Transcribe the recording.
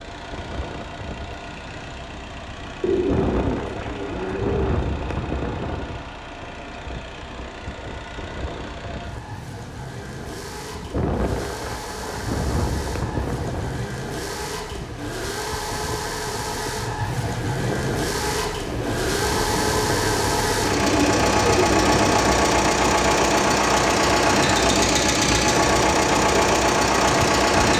(no speech)